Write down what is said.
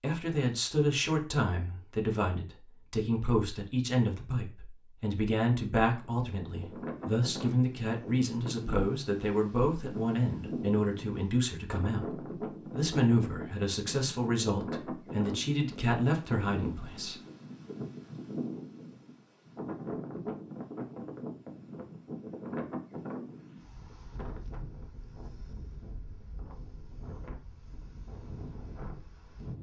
After they had stood a short time, they divided, taking post at each end of the pipe, and began to back alternately, thus giving the cat reason to suppose that they were both at one end in order to induce her to come out. This maneuver had a successful result, and the cheated cat left her hiding place.